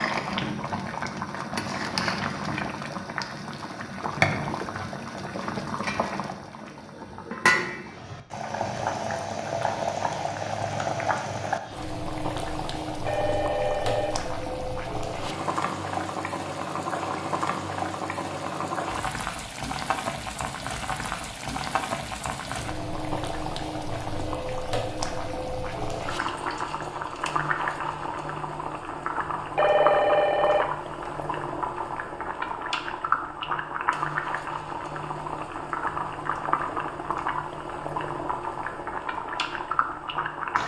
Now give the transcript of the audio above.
(no speech)